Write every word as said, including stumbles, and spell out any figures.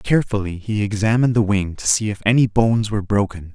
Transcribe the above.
Carefully, he examined the wing to see if any bones were broken.